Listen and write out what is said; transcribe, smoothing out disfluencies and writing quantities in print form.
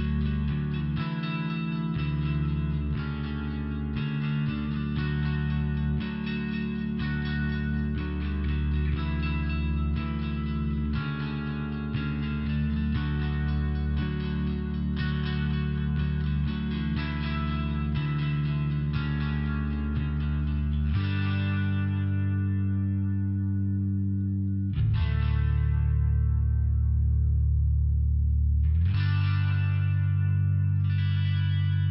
(no speech)